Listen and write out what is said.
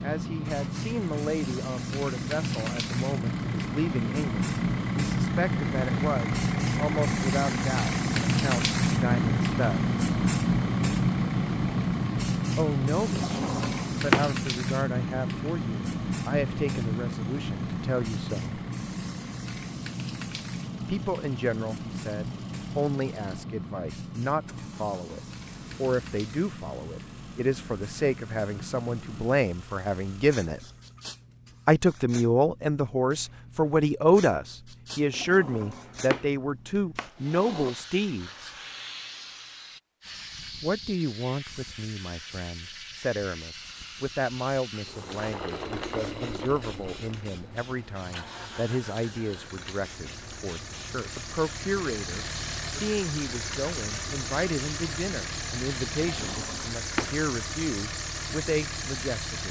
as he had seen Milady on board a vessel at the moment he was leaving England, he suspected that it was, almost without a doubt, the Count's diamond stud. "Oh, no, mistress, but out of the regard I have for you, I have taken the resolution to tell you so." "People in general," he said, "only ask advice, not to follow it; or if they do follow it, it is for the sake of having someone to blame for having given it. I took the mule and the horse for what he owed us. He assured me that they were 2 noble steeds." "What do you want with me, my friend?" said Aramis, with that mildness of language which was observable in him every time that his ideas were directed toward the church. The procurator, seeing he was going, invited him to dinner, an invitation which the Musketeer refused with a majestic